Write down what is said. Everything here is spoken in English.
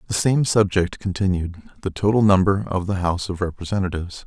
The same subject continued, the total number of the House of Representatives.